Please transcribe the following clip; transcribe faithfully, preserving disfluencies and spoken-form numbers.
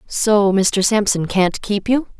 So Mister Sampson can't keep you?